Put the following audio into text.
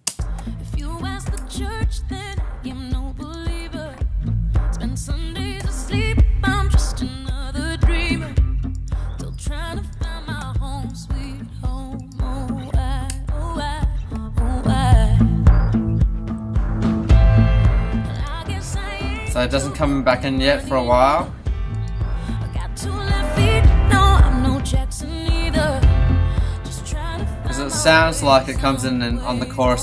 If you ask the church, then I am no believer. Spend Sundays asleep, I'm just another dreamer. Still trying to find my home, sweet home. Oh, I guess I ain't. So it doesn't come back in yet for a while. I got 2 left feet, no, I'm no Jackson either. Just trying to find. Because it sounds like it comes in on the chorus